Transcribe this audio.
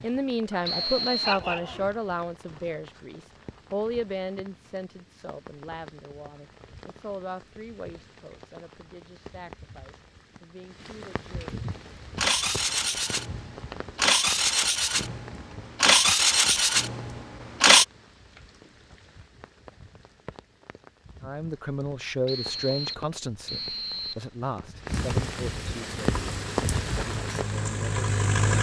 In the meantime, I put myself on a short allowance of bear's grease, wholly abandoned scented soap, and lavender water, and sold off 3 waistcoats at a prodigious sacrifice of being too luxurious. Time the criminal showed a strange constancy, but at last 7:42.